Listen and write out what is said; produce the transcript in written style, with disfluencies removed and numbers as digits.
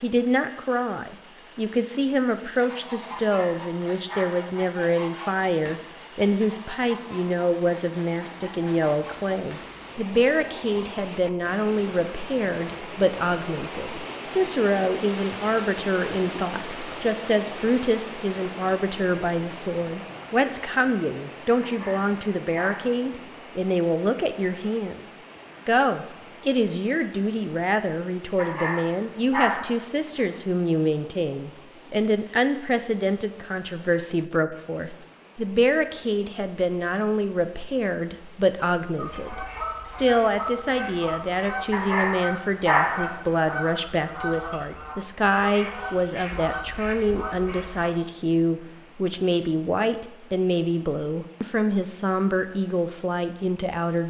He did not cry. You could see him approach the stove, in which there was never any fire, and whose pipe, was of mastic and yellow clay. The barricade had been not only repaired, but augmented. Cicero is an arbiter in thought, just as Brutus is an arbiter by the sword. Whence come you? Don't you belong to the barricade? And they will look at your hands. Go. It is your duty rather, retorted the man. You have 2 sisters whom you maintain. And an unprecedented controversy broke forth. The barricade had been not only repaired, but augmented. Still, at this idea, that of choosing a man for death, his blood rushed back to his heart. The sky was of that charming, undecided hue, which may be white and may be blue. From his somber eagle flight into outer